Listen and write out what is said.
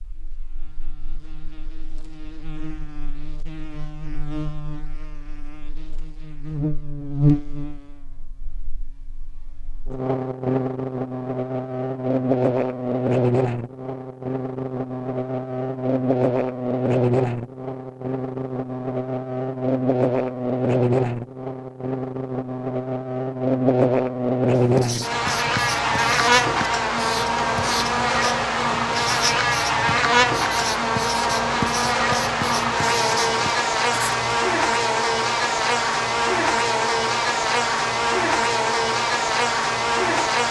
(no speech)